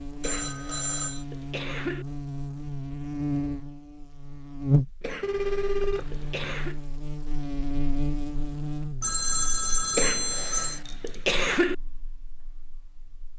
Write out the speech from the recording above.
(no speech)